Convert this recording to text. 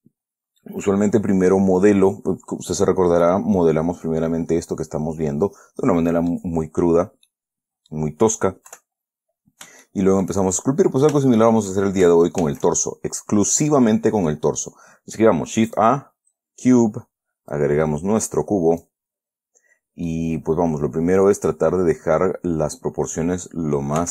Usualmente primero modelo, usted se recordará, modelamos primeramente esto que estamos viendo de una manera muy cruda, muy tosca. Y luego empezamos a esculpir, pues algo similar vamos a hacer el día de hoy con el torso, exclusivamente con el torso. Escribamos Shift A, Cube, agregamos nuestro cubo. Y pues vamos, lo primero es tratar de dejar las proporciones lo más